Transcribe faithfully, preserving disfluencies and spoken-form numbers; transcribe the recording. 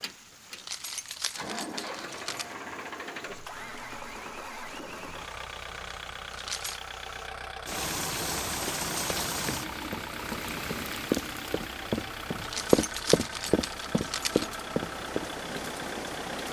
(no speech)